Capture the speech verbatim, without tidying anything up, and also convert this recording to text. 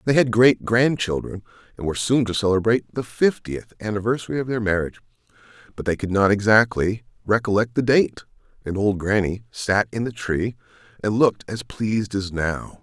They had great-grandchildren and were soon to celebrate the fiftieth anniversary of their marriage. But they could not exactly recollect the date, and old Granny sat in the tree and looked as pleased as now.